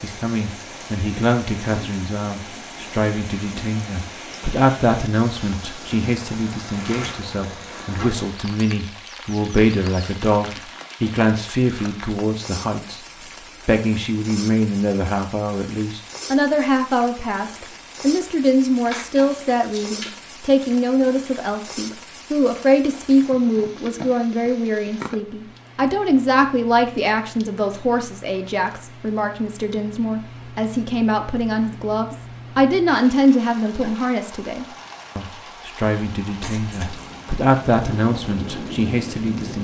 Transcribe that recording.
He's coming, and he clung to Catherine's arm, striving to detain her. But at that announcement, she hastily disengaged herself and whistled to Minnie, who obeyed her like a dog. He glanced fearfully towards the heights, begging she would remain another half hour at least. Another half hour passed, and Mr. Dinsmore still sat reading, taking no notice of Elsie, who, afraid to speak or move, was growing very weary and sleepy. "I don't exactly like the actions of those horses, Ajax," remarked Mr. Dinsmore, as he came out putting on his gloves. "I did not intend to have them put in harness today." Striving to detain her. But at that announcement, she hastily disengaged